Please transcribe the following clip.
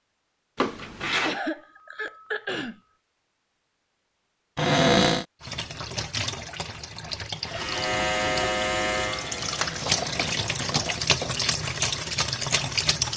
(no speech)